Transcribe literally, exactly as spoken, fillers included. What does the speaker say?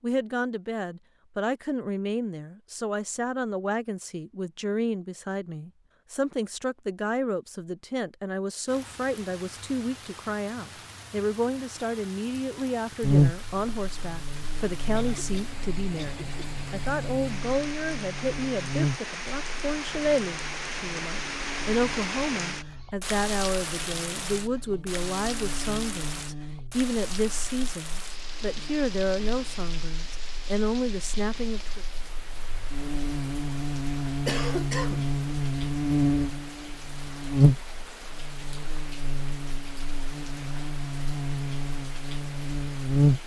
We had gone to bed, but I couldn't remain there, so I sat on the wagon seat with Jereen beside me. Something struck the guy ropes of the tent, and I was so frightened I was too weak to cry out. They were going to start immediately after dinner, on horseback, for the county seat to be married. "I thought old Bowyer had hit me a bit with a blackthorn shillelagh," she remarked. In Oklahoma, at that hour of the day, the woods would be alive with songbirds, even at this season. But here there are no songbirds, and only the snapping of twigs.